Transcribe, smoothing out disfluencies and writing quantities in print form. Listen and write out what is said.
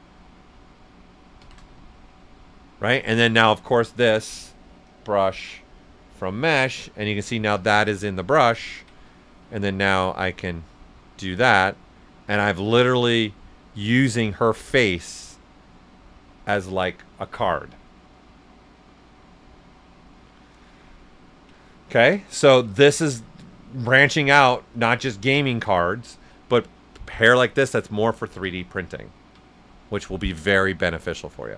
Right? And then now, of course, this brush from mesh, and you can see now that is in the brush. And then now I can do that. And I've literally using her face as like a card. Okay, so this is branching out, not just gaming cards, but hair like this that's more for 3D printing, which will be very beneficial for you.